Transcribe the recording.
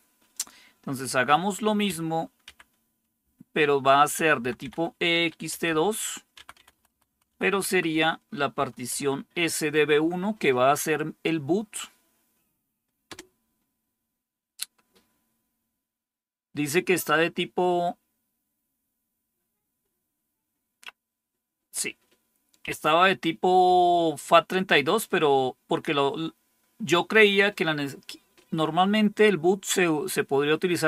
Entonces hagamos lo mismo, pero va a ser de tipo ext2, pero sería la partición sdb1 que va a ser el boot. Dice que está de tipo... Sí, estaba de tipo FAT32, pero porque yo creía que normalmente el boot se podría utilizar